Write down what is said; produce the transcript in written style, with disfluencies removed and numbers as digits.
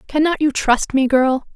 Cannot you trust me, girl?